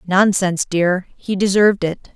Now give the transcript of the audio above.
Nonsense, dear. He deserved it.